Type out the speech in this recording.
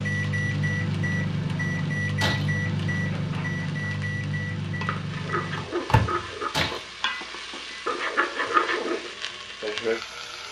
(no speech)